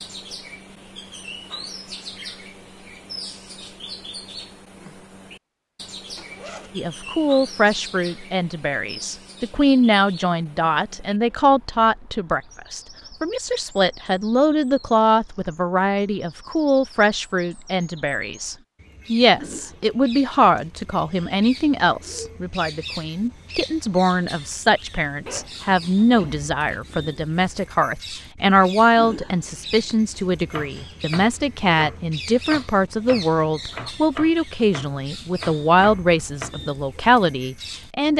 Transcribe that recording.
Of cool, fresh fruit and berries. The Queen now joined Dot, and they called Tot to breakfast, for Mr. Split had loaded the cloth with a variety of cool, fresh fruit and berries. Yes, it would be hard to call him anything else, replied the Queen. Kittens born of such parents have no desire for the domestic hearth, and are wild and suspicious to a degree. Domestic cat in different parts of the world will breed occasionally with the wild races of the locality, and